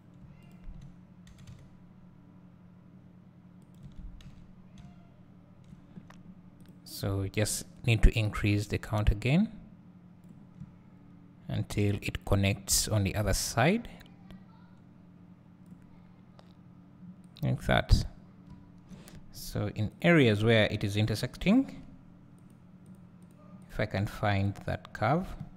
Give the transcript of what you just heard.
So just need to increase the count again until it connects on the other side, like that. So in areas where it is intersecting, if I can find that curve,